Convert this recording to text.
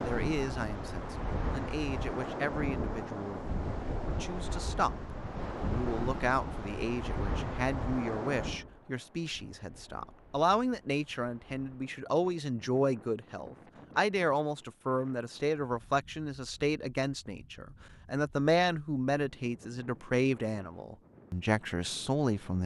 There is, I am sensible, an age at which every individual would choose to stop. We will look out for the age at which, had you your wish, your species had stopped. Allowing that nature intended we should always enjoy good health, I dare almost affirm that a state of reflection is a state against nature, and that the man who meditates is a depraved animal. Conjectures solely from